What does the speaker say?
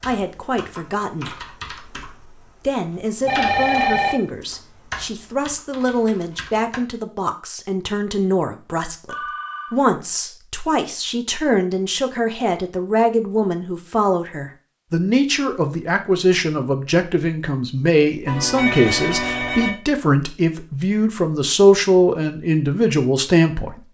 I had quite forgotten." Then, as if it burned her fingers, she thrust the little image back into the box and turned to Nora brusquely. Once, twice she turned and shook her head at the ragged woman who followed her. "The nature of the acquisition of objective incomes may, in some cases, be different if viewed from the social and individual standpoint.